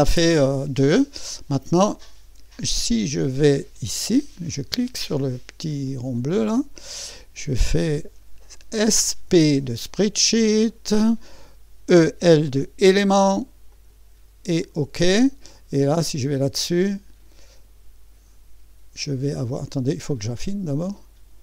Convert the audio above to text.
Ça fait 2. Maintenant, si je vais ici, je clique sur le petit rond bleu là, je fais SP de spreadsheet, EL de éléments et OK. Et là, si je vais là-dessus, je vais avoir... Attendez, il faut que j'affine d'abord.